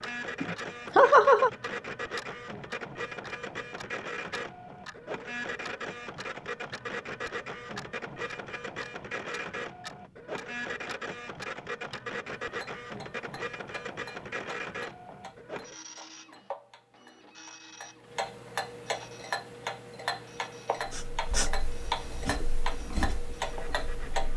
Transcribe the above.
(no speech)